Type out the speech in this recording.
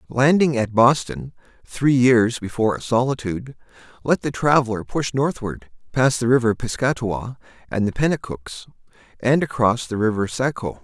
Landing at Boston, 3 years before Solitude, let the traveler push northward, past the river Piscataqua and the Penacooks, and across the river Saco.